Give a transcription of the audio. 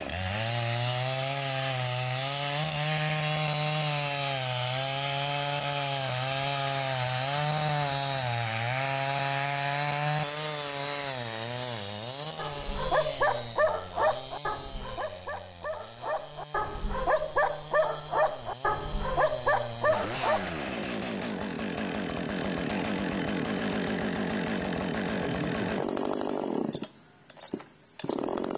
(no speech)